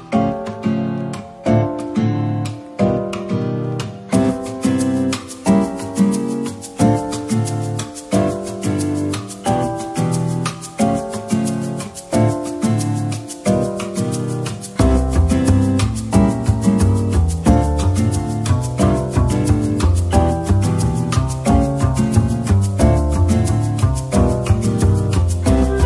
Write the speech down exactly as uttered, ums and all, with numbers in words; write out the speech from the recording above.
(no speech)